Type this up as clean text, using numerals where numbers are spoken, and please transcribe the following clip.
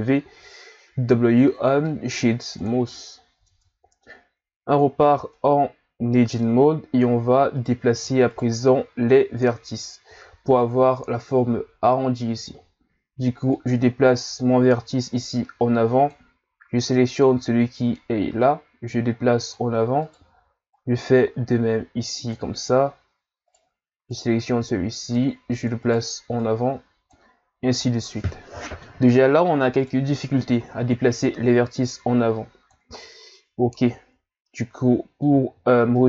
VWM Sheets Mousse. On repart en Edit Mode et on va déplacer à présent les vertices pour avoir la forme arrondie ici. Du coup, je déplace mon vertice ici en avant. Je sélectionne celui qui est là. Je déplace en avant. Je fais de même ici comme ça. Je sélectionne celui-ci. Je le place en avant. Et ainsi de suite. Déjà là, on a quelques difficultés à déplacer les vertices en avant. Ok. Du coup, pour